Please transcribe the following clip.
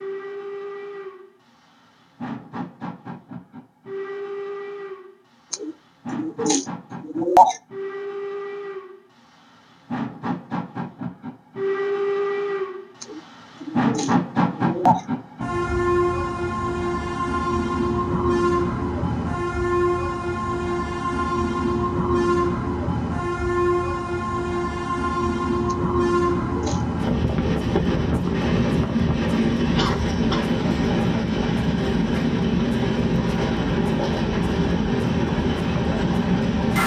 (no speech)